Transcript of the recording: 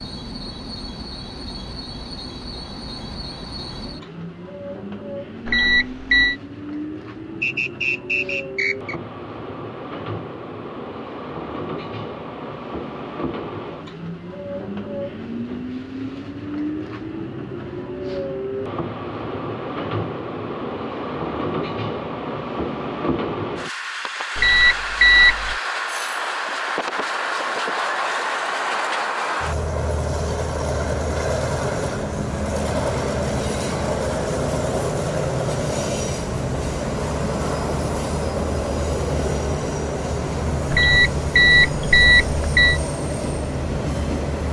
(no speech)